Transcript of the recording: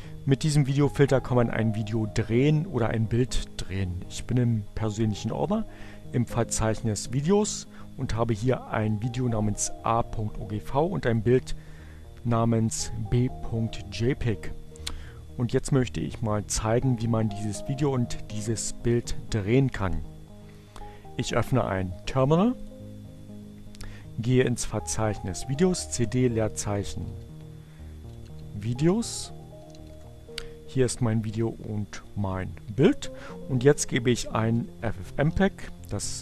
Mit diesem Videofilter kann man ein Video drehen oder ein Bild drehen. Ich bin im persönlichen Ordner im Verzeichnis Videos und habe hier ein Video namens a.ogv und ein Bild namens b.jpg. Und jetzt möchte ich mal zeigen, wie man dieses Video und dieses Bild drehen kann. Ich öffne ein Terminal, gehe ins Verzeichnis Videos, CD Leerzeichen Videos. Hier ist mein Video und mein Bild. Und jetzt gebe ich ein FFmpeg, das